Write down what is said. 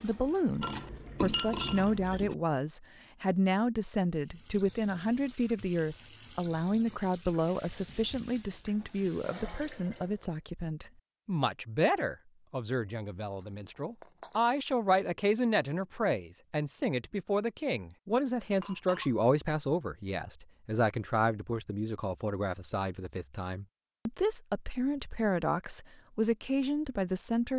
The balloon, for such no doubt it was, had now descended to within 100 feet of the earth, allowing the crowd below a sufficiently distinct view of the person of its occupant. "Much better," observed Jongevallo the minstrel. "I shall write a canzonet in her praise, and sing it before the king." "What is that handsome structure you always pass over?" he asked, as I contrived to push the music hall photograph aside for the 5th time. This apparent paradox was occasioned by the center